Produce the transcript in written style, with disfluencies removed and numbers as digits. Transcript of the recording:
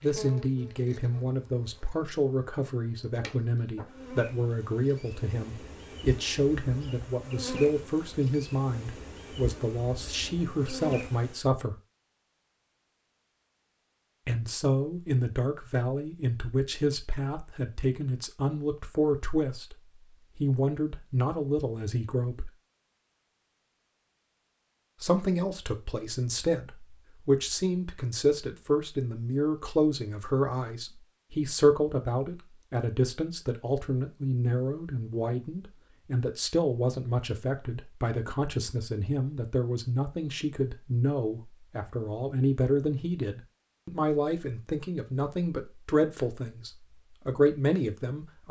This indeed gave him one of those partial recoveries of equanimity that were agreeable to him. It showed him that what was still first in his mind was the loss she herself might suffer. And so, in the dark valley into which his path had taken its unlooked-for twist, he wondered not a little as he groped. Something else took place instead, which seemed to consist at first in the mere closing of her eyes. He circled about it at a distance that alternately narrowed and widened, and that still wasn't much affected by the consciousness in him that there was nothing she could know, after all, any better than he did. My life in thinking of nothing but dreadful things, a great many of them